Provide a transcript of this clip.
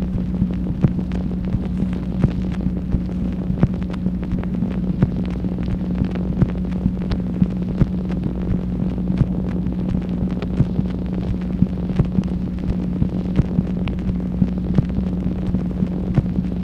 (no speech)